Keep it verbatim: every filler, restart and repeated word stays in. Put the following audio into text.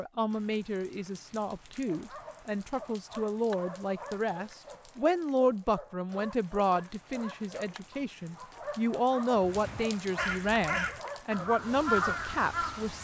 alma mater is a snob too, and truckles to a lord like the rest. When Lord Buckram went abroad to finish his education, you all know what dangers he ran, and what numbers of caps were